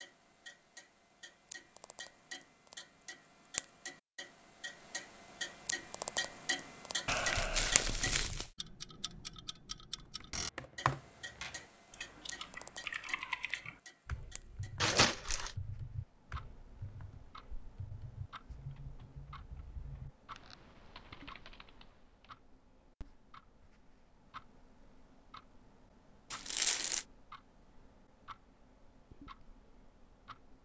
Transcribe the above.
(no speech)